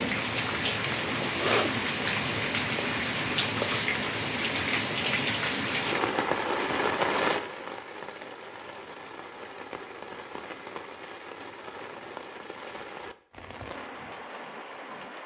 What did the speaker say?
(no speech)